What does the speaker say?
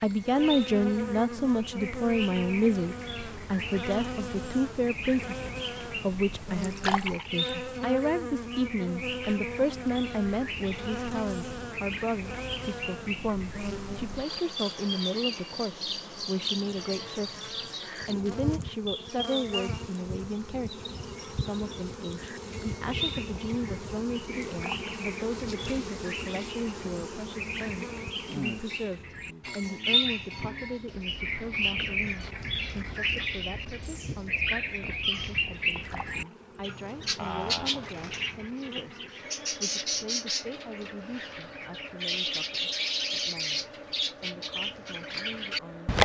I began my journey not so much deploring my own misery, as the death of the two fair princesses of which I had been the occasion. I arrived this evening, and the first man I met was Luis Calendar, our brother, who spoke before me. She placed herself in the middle of the court, where she made a great circle, and within it she wrote several words in Arabian characters, some of them ancient. The ashes of the genie were thrown into the air, but those of the princess were collected into a precious urn to be preserved, and the urn was deposited in a superb mausoleum, constructed for that purpose on the spot where the princess had been conceived. I drank and wrote upon the glass some new verses, which explained the state I was reduced to after many sufferings at Nanda, and the cause of my having the honour